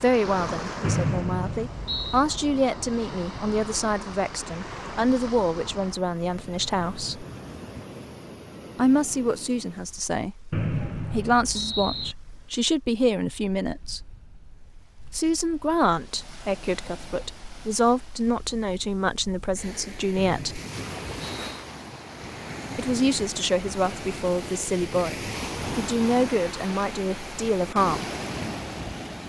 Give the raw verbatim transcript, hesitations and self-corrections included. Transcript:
"Very well then," he said more mildly. "Ask Juliet to meet me on the other side of Rexton, under the wall which runs around the unfinished house." "I must see what Susan has to say." He glanced at his watch. "She should be here in a few minutes." "Susan Grant," echoed Cuthbert, resolved not to know too much in the presence of Juliet. It was useless to show his wrath before this silly boy. He could do no good and might do a deal of harm.